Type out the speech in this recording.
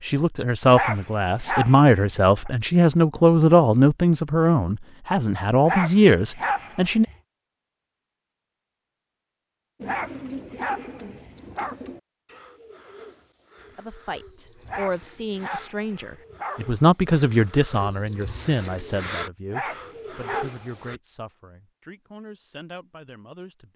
She looked at herself in the glass, admired herself, and she has no clothes at all, no things of her own, hasn't had all these years, and she... Of a fight, or of seeing a stranger. It was not because of your dishonor and your sin I said that of you, but because of your great suffering. Street corners send out by their mothers to